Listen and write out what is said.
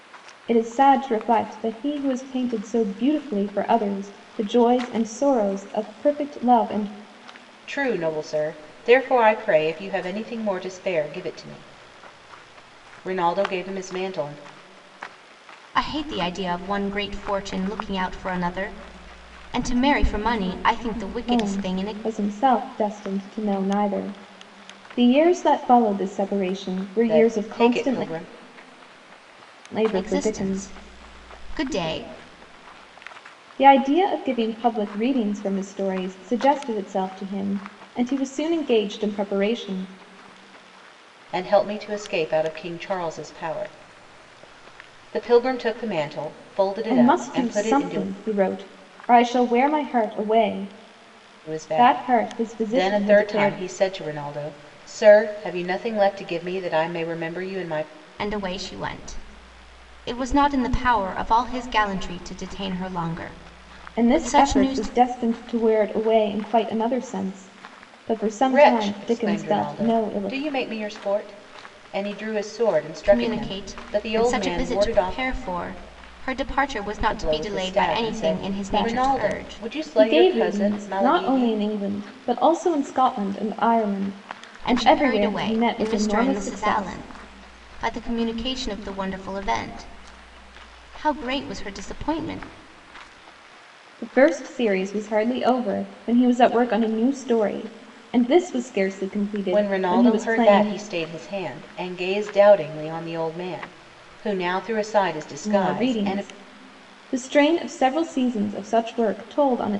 It is sad to reflect that he who has painted so beautifully for others the joys and sorrows of perfect love and— "True, noble sir; therefore I pray, if you have anything more to spare, give it to me." Rinaldo gave him his mantle and— "I hate the idea of one great fortune looking out for another, and to marry for money I think the wickedest thing in it." Was himself destined to know neither. The years that followed this separation were years of constant labor for Dickens. Good day. The idea of giving public readings from his stories suggested itself to him, and he was soon engaged in preparation. "And help me to escape out of King Charles's power." The pilgrim took the mantle, folded it up, and put it into— he wrote, "or I shall wear my heart away." That heart his physician had declared— Then a third time he said to Rinaldo, "Sir, have you nothing left to give me that I may remember you in my—" And away she went. It was not in the power of all his gallantry to detain her longer. And this effort was destined to wear it away in quite another sense. But for some time Dickens felt no ill— "Do you make me your sport?" And he drew his sword and struck him. But the old man warded off— prepare for her departure was not to be delayed by anything in his nature to urge. Would you slay your cousin, not only in England, but also in Scotland and Ireland, and everywhere away he met with Mr. and Mrs. Allen, by the communication of the wonderful event. How great was her disappointment! The first series was hardly over when he was at work on a new story, and this was scarcely completed. When Rinaldo heard that, he stayed his hand, and gazed doubtingly on the old man, who now threw aside his disguise, and the strain of several seasons of such work told on